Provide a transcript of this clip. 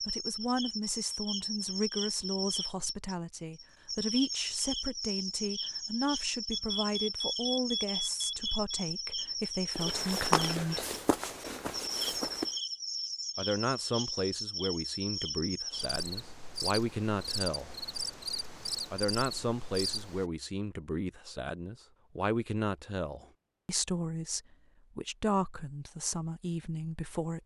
but it was one of Mrs. Thornton's rigorous laws of hospitality that of each separate dainty enough should be provided for all the guests to partake if they felt inclined. Are there not some places where we seem to breathe sadness? Why we cannot tell. Are there not some places where we seem to breathe sadness? Why we cannot tell. Stories which darkened the summer evening before it